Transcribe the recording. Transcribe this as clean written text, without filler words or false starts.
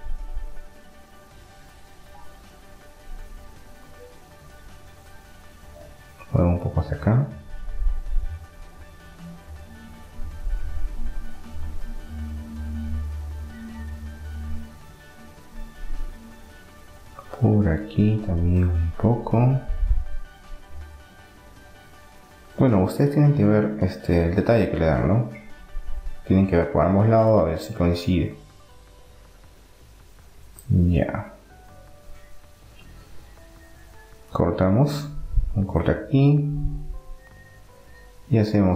Fai un poco secar. Por aquí también un poco. Bueno, ustedes tienen que ver el detalle que le dan, ¿no? Tienen que ver por ambos lados a ver si coincide. Ya. Cortamos un corte aquí y hacemos